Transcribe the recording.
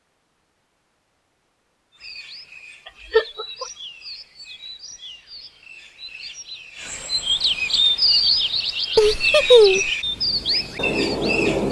(no speech)